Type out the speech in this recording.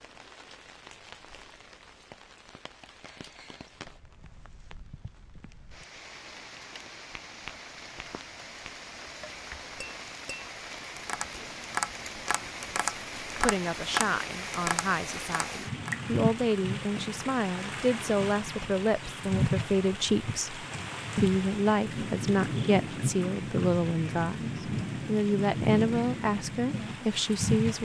Putting up a shine on high society. The old lady, when she smiled, did so less with her lips than with her faded cheeks. Be that life has not yet sealed the little one's eyes. Will you let Annabel ask her if she sees